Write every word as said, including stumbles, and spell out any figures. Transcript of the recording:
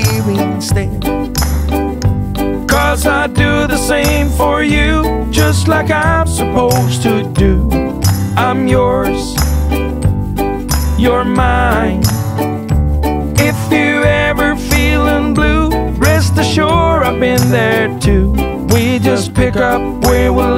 instead. Cause I do the same for you, just like I'm supposed to do. I'm yours, you're mine. If you ever feeling blue, rest assured I've been there too. We just pick up where we